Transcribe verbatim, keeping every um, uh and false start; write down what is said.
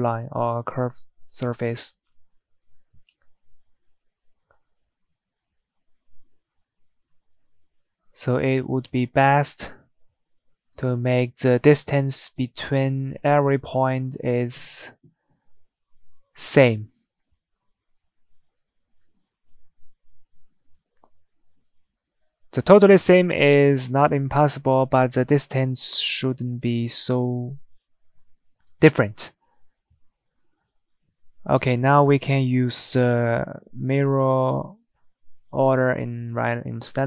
line or a curved surface. So it would be best to make the distance between every point is same. The totally same is not impossible, but the distance shouldn't be so different. Okay, now we can use uh, mirror order in right in standard